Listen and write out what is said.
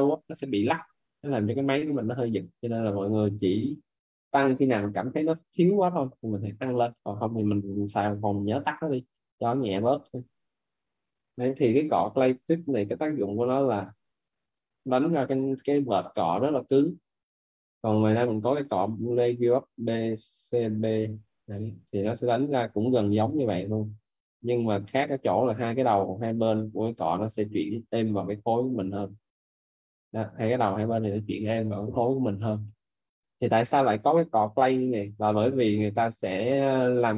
nó sẽ bị lắc, nó làm cho cái máy của mình nó hơi giật, cho nên là mọi người chỉ tăng khi nào mình cảm thấy nó thiếu quá thôi thì mình sẽ tăng lên, còn không thì mình xài phòng nhớ tắt nó đi cho nhẹ bớt thôi. Đấy, thì cái cọ clay tip này cái tác dụng của nó là đánh ra cái vợt cọ rất là cứng. Còn ngoài ra mình có cái cọ Legiop BCB đấy, thì nó sẽ đánh ra cũng gần giống như vậy luôn, nhưng mà khác ở chỗ là hai cái đầu hai bên của cái cọ nó sẽ chuyển êm vào cái khối của mình hơn. Đó, hai cái đầu hai bên thì nó chuyển êm vào cái khối của mình hơn. Thì tại sao lại có cái cọ clay như này, là bởi vì người ta sẽ làm